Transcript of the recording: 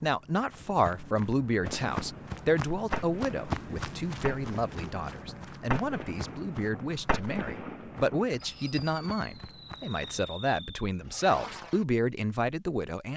Now, not far from Bluebeard's house, there dwelt a widow with 2 very lovely daughters, and one of these Bluebeard wished to marry, but which he did not mind. They might settle that between themselves. Bluebeard invited the widow and